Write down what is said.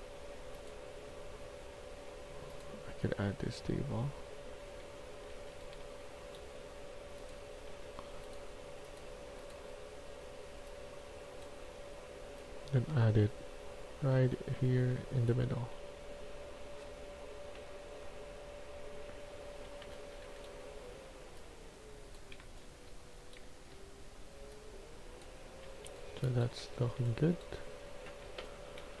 I could add this table. Then add it right here in the middle. So that's looking good.